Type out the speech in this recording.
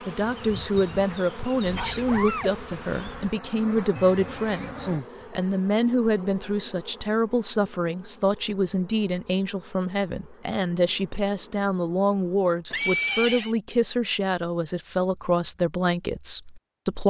The doctors who had been her opponents soon looked up to her and became her devoted friends, and the men who had been through such terrible sufferings thought she was indeed an angel from heaven, and as she passed down the long wards would furtively kiss her shadow as it fell across their blankets.